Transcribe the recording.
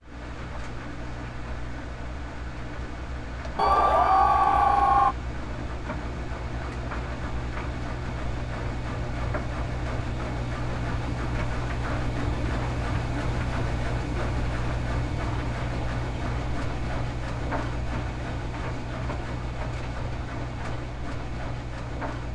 (no speech)